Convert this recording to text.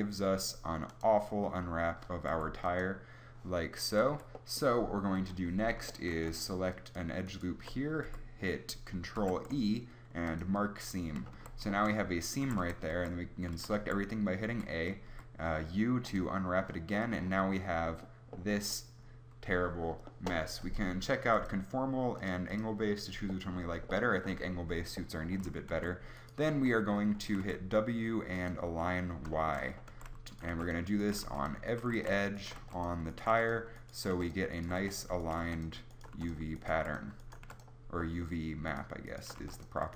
gives us an awful unwrap of our tire, like so. So what we're going to do next is select an edge loop here, hit Control E, and mark seam. So now we have a seam right there, and we can select everything by hitting A, U to unwrap it again, and now we have this terrible mess. We can check out conformal and angle base to choose which one we like better. I think angle base suits our needs a bit better. Then we are going to hit W and align Y. And we're going to do this on every edge on the tire so we get a nice aligned UV pattern, or UV map, I guess is the proper